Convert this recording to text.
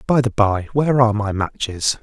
By the by, where are my matches?